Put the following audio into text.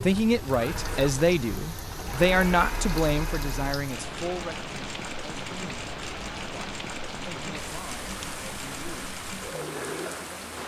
thinking it right, as they do, they are not to blame for desiring its full recognition.